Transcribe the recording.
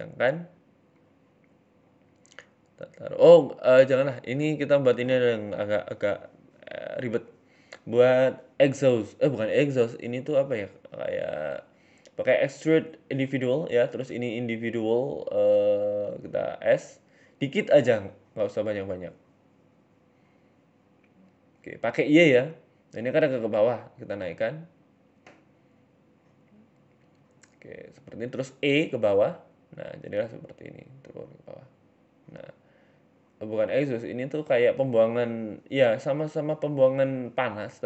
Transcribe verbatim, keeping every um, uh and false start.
Sedangkan oh uh, janganlah, ini kita buat ini yang agak agak uh, ribet. Buat exhaust, eh bukan exhaust, ini tuh apa ya, kayak pakai extrude individual ya, terus ini individual uh, kita S dikit aja, nggak usah banyak-banyak. Oke, pakai Y ya. Nah, ini kan agak ke bawah, kita naikkan. Oke, seperti ini, terus E ke bawah. Nah, jadilah seperti ini, turun ke bawah. Nah, bukan exhaust, ini tuh kayak pembuangan, ya sama-sama pembuangan panas.